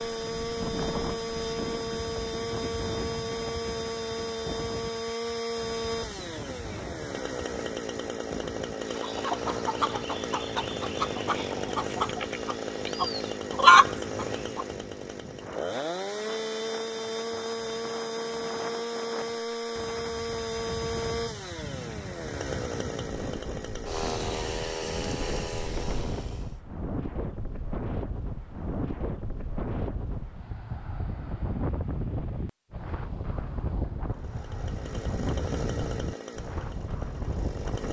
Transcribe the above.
(no speech)